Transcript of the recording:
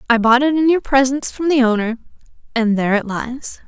I bought it in your presence from the owner, and there it lies.